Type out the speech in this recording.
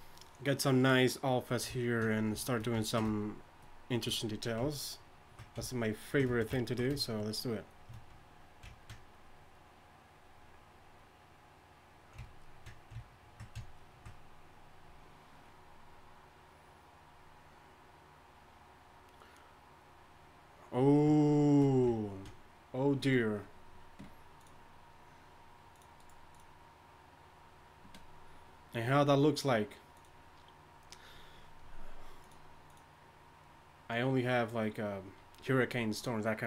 get some nice alphas here and start doing some interesting details. That's my favorite thing to do, so let's do it. Oh dear. And how that looks like. I only have like hurricane storms, that kind